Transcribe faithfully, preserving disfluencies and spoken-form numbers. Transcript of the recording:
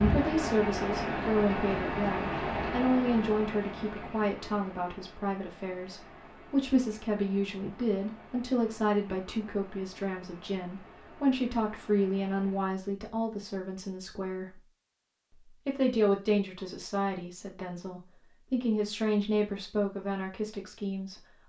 For these services, Thorwald bade her ground, and only enjoined her to keep a quiet tongue about his private affairs, which Missus Kebby usually did, until excited by too copious drams of gin, when she talked freely and unwisely to all the servants in the square. "If they deal with danger to society," said Denzil, thinking his strange neighbour spoke of anarchistic schemes,